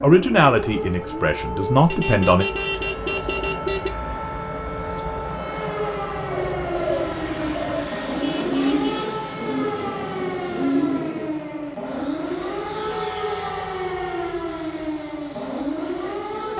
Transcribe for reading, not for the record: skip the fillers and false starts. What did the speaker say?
Originality in expression does not depend on it.